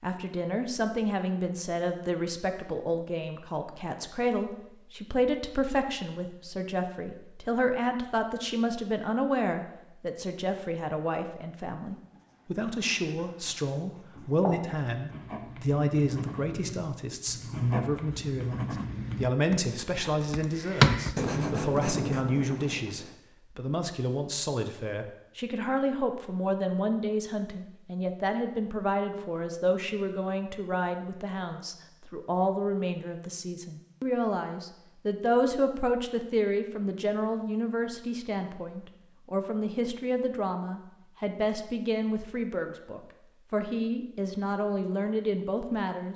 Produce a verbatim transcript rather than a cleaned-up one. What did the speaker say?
After dinner, something having been said of the respectable old game called cat's cradle, she played it to perfection with Sir Geoffrey, till her aunt thought that she must have been unaware that Sir Geoffrey had a wife and family. Without a sure, strong, well-knit hand, the ideas of the greatest artists never have materialised. The Alimentive specialises in desserts, the Thoracic in unusual dishes, but the Muscular wants solid fare. She could hardly hope for more than one day's hunting, and yet that had been provided for as though she were going to ride with the hounds through all the remainder of the season. She realised that those who approach the theory from the general university standpoint, or from the history of the drama, had best begin with Freeburg's book, for he is not only learned in both matters,